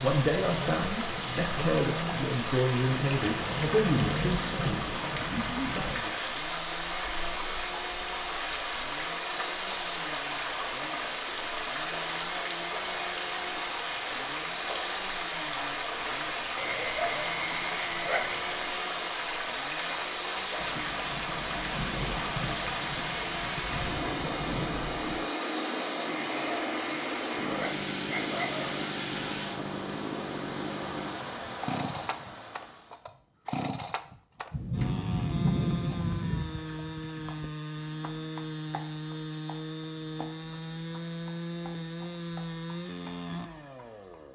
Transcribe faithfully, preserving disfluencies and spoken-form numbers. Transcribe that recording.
One day I found that careless little drawing room table on the very recent sale.